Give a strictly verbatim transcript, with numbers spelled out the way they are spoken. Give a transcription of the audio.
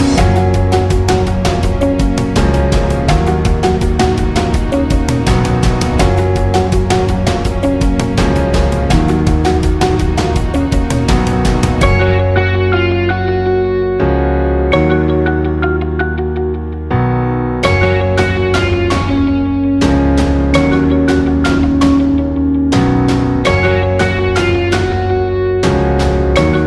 (no speech)